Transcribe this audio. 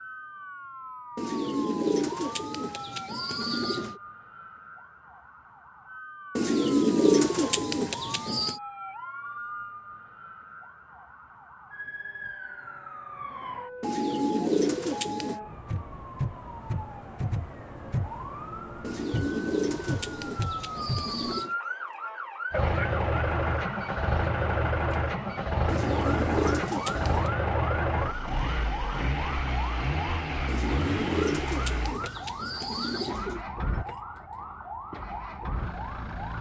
(no speech)